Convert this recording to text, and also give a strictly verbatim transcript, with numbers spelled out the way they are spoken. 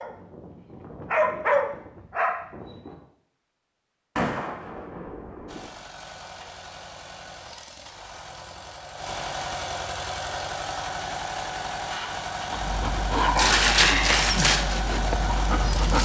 (no speech)